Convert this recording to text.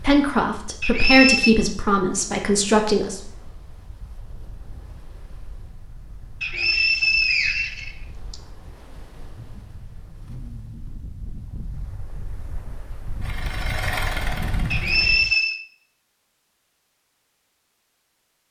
Pencroft prepared to keep his promise by constructing a